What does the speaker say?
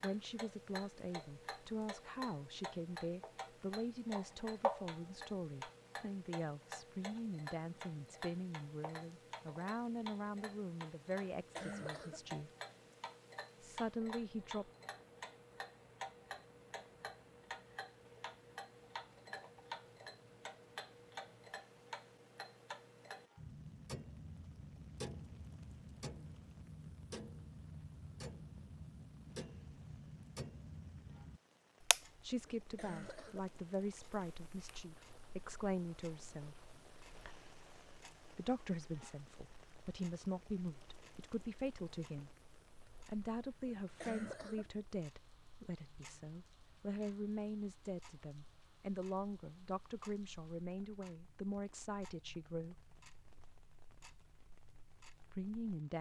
When she was at last able to ask how she came there, the lady nurse told the following story. And the elf, springing and dancing and spinning and whirling around and around the room in the very ecstasy of mischief. Suddenly he dropped. She skipped about like the very sprite of mischief, exclaiming to herself, "The doctor has been sent for, but he must not be moved. It could be fatal to him. Undoubtedly her friends believed her dead. Let it be so. Let her remain as dead to them." And the longer Dr. Grimshaw remained away, the more excited she grew. Bringing and